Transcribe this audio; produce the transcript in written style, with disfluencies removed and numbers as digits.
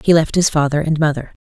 he left his father and mother.